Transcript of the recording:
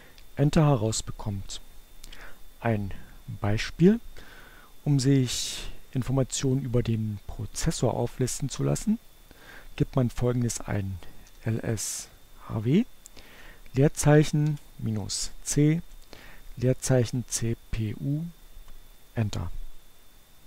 Enter herausbekommt. Ein Beispiel, um sich Informationen über den Prozessor auflisten zu lassen, gibt man folgendes ein: lshw Leerzeichen -c Leerzeichen cpu Enter.